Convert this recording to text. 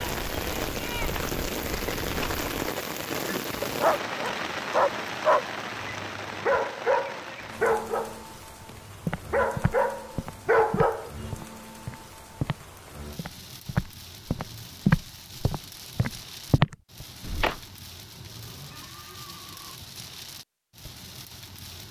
(no speech)